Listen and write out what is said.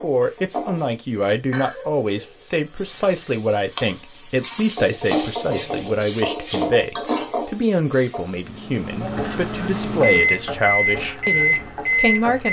For if, unlike you, I do not always say precisely what I think, at least I say precisely what I wish to convey. To be ungrateful may be human, but to display it is childish. King Mark